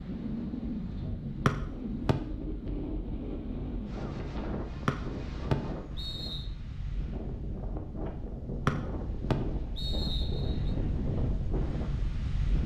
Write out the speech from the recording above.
(no speech)